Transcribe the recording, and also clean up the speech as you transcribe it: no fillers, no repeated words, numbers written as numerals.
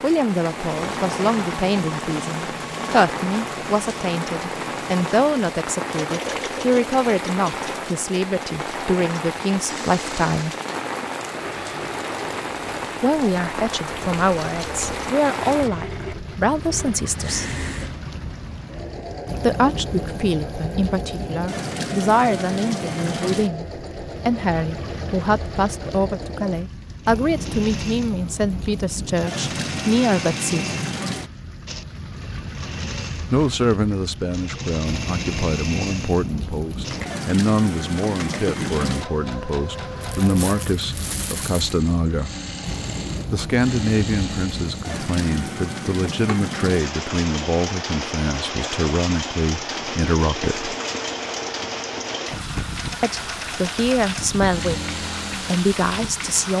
William de la Pole was long detained in prison. Courtenay was attainted, and though not executed, he recovered not his liberty during the king's lifetime. When we are hatched from our eggs, we are all alike, brothers and sisters. The Archduke Philip, in particular, desired an interview with him, and Harry, who had passed over to Calais, agreed to meet him in St. Peter's Church, near that city. No servant of the Spanish crown occupied a more important post, and none was more unfit for an important post than the Marquis of Castanaga. The Scandinavian princes complained that the legitimate trade between the Baltic and France was tyrannically interrupted. To hear and smell with, and big eyes to see